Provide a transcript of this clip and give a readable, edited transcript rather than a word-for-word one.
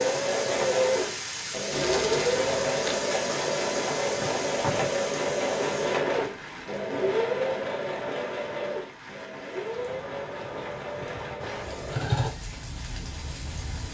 (no speech)